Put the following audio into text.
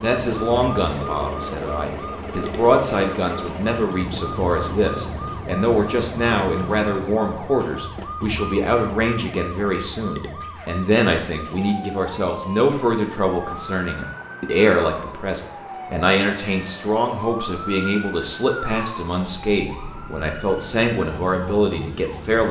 "That's his long gun, Bob," said I. "His broadside guns would never reach so far as this, and though we're just now in rather warm quarters, we shall be out of range again very soon. And then, I think, we need give ourselves no further trouble concerning him, air like the present." And I entertained strong hopes of being able to slip past him unscathed, when I felt sanguine of our ability to get fairly